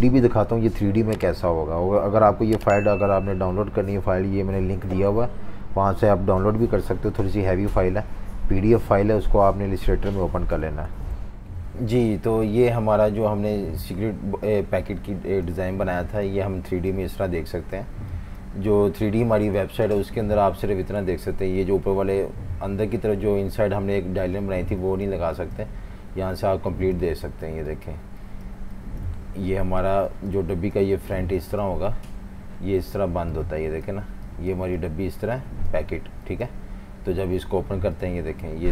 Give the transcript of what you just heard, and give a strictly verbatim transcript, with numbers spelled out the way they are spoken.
Three D भी दिखाता हूँ ये थ्री डी में कैसा होगा। अगर आपको ये फाइल अगर आपने डाउनलोड करनी है फ़ाइल, ये मैंने लिंक दिया हुआ है, वहाँ से आप डाउनलोड भी कर सकते हो। थोड़ी सी हैवी फाइल है, पीडीएफ फाइल है, उसको आपने इलस्ट्रेटर में ओपन कर लेना है जी। तो ये हमारा जो हमने सीक्रेट पैकेट की डिज़ाइन बनाया था, ये हम थ्री डी में इस तरह देख सकते हैं। जो थ्री डी हमारी वेबसाइट है उसके अंदर आप सिर्फ इतना देख सकते हैं। ये जो ऊपर वाले अंदर की तरफ जो इनसाइड हमने एक डायग्राम बनाई थी वो नहीं लगा सकते, यहाँ से आप कंप्लीट देख सकते हैं। ये देखें, ये हमारा जो डब्बी का ये फ्रंट इस तरह होगा, ये इस तरह बंद होता है। ये देखें ना, ये हमारी डब्बी इस तरह पैकेट, ठीक है। तो जब इसको ओपन करते हैं ये देखें, ये